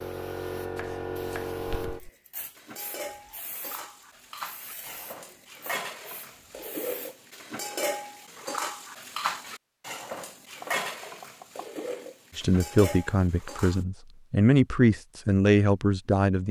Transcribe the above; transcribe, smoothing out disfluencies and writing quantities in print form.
In the filthy convict prisons, and many priests and lay helpers died of the